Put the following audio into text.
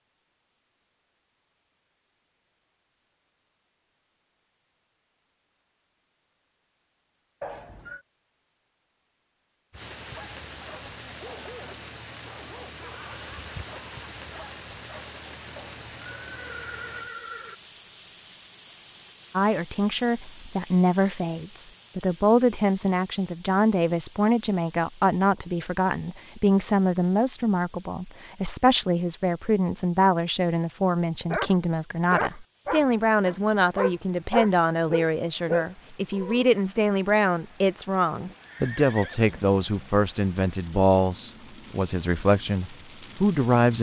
Or tincture that never fades. But the bold attempts and actions of John Davis, born at Jamaica, ought not to be forgotten, being some of the most remarkable, especially his rare prudence and valor showed in the aforementioned Kingdom of Granada. Stanley Brown is one author you can depend on, O'Leary Isherner. If you read it in Stanley Brown, it's wrong. The devil take those who first invented balls, was his reflection. Who derives